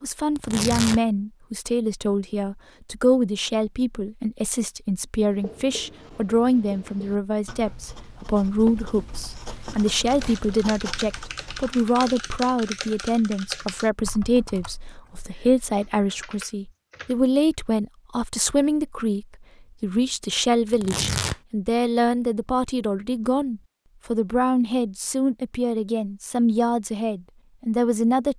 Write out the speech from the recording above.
It was fun for the young men, whose tale is told here, to go with the shell people and assist in spearing fish or drawing them from the river's depths upon rude hooks. And the shell people did not object, but were rather proud of the attendance of representatives of the hillside aristocracy. They were late when, after swimming the creek, they reached the shell village and there learned that the party had already gone. For the brown head soon appeared again some yards ahead, and there was another